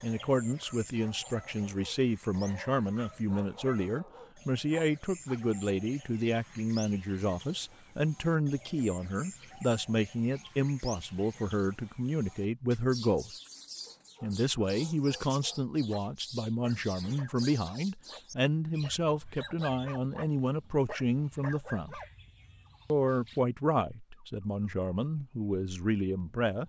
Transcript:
In accordance with the instructions received from Moncharmin a few minutes earlier, Mercier took the good lady to the acting manager's office and turned the key on her, thus making it impossible for her to communicate with her ghost. In this way he was constantly watched by Moncharmin from behind, and himself kept an eye on anyone approaching from the front. "You're quite right," said Moncharmin, who was really impressed.